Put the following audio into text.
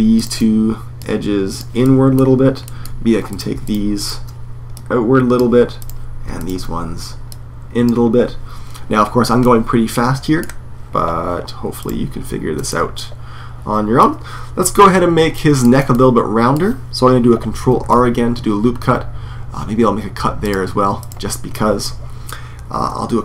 these two edges inward a little bit. Maybe I can take these outward a little bit and these ones in a little bit. Now, of course, I'm going pretty fast here, but hopefully you can figure this out on your own. Let's go ahead and make his neck a little bit rounder. So I'm going to do a Control R again to do a loop cut. Maybe I'll make a cut there as well, just because. I'll do a